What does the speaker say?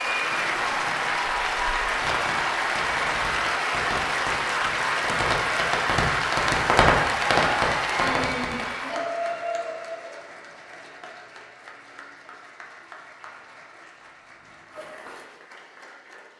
(no speech)